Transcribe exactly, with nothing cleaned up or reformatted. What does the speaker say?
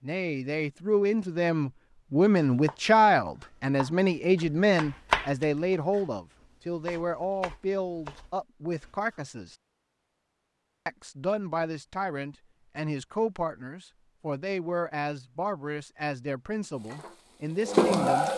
Nay, they threw into them women with child, and as many aged men as they laid hold of, till they were all filled up with carcasses. Acts done by this tyrant and his co-partners, for they were as barbarous as their principal, in this kingdom